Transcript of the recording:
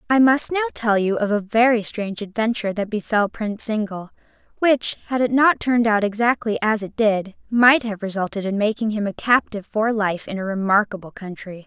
I must now tell you of a very strange adventure that befell Prince Zingle, which, had it not turned out exactly as it did, might have resulted in making him a captive for life in a remarkable country.